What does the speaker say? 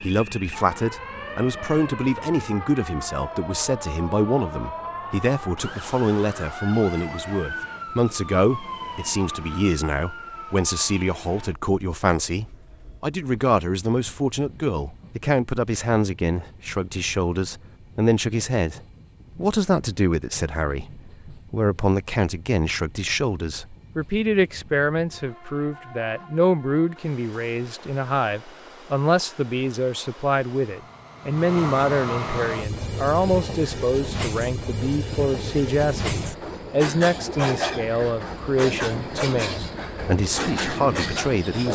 He loved to be flattered and was prone to believe anything good of himself that was said to him by one of them. He therefore took the following letter for more than it was worth. Months ago, it seems to be years now, when Cecilia Holt had caught your fancy, I did regard her as the most fortunate girl. The Count put up his hands again, shrugged his shoulders, and then shook his head. What has that to do with it? Said Harry, whereupon the Count again shrugged his shoulders. Repeated experiments have proved that no brood can be raised in a hive unless the bees are supplied with it, and many modern Empyreans are almost disposed to rank the bee for sagacity as next in the scale of creation to man. And his speech hardly betrayed that he was